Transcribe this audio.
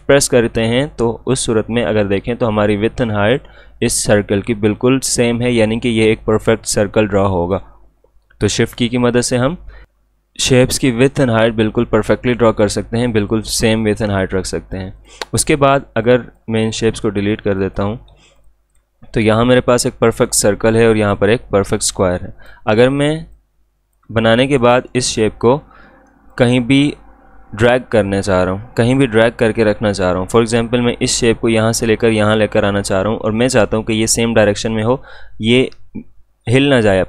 Press करते हैं तो उस सूरत में अगर देखें तो हमारी विड्थ एंड हाइट इस सर्कल की बिल्कुल सेम है, यानी कि ये एक परफेक्ट सर्कल ड्रा होगा। तो शिफ्ट की मदद से हम शेप्स की विड्थ एंड हाइट बिल्कुल परफेक्टली ड्रा कर सकते हैं, बिल्कुल सेम विड्थ एंड हाइट रख सकते हैं। उसके बाद अगर मैं इन शेप्स को डिलीट कर देता हूँ तो यहाँ मेरे पास एक परफेक्ट सर्कल है और यहाँ पर एक परफेक्ट स्क्वायर है। अगर मैं बनाने के बाद इस शेप को कहीं भी ड्रैग करना चाह रहा हूँ, कहीं भी ड्रैग करके रखना चाह रहा हूँ, फॉर एग्जांपल मैं इस शेप को यहाँ से लेकर यहाँ लेकर आना चाह रहा हूँ और मैं चाहता हूँ कि ये सेम डायरेक्शन में हो, ये हिल ना जाए